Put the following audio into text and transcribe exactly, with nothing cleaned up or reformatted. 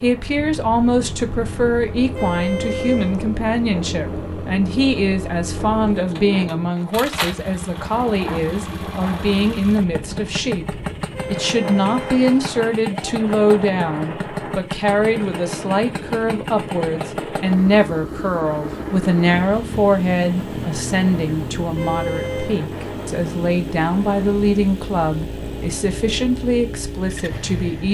He appears almost to prefer equine to human companionship, and he is as fond of being among horses as the collie is of being in the midst of sheep. It should not be inserted too low down, but carried with a slight curve upwards, and never curled, with a narrow forehead ascending to a moderate peak, as laid down by the leading club, is sufficiently explicit to be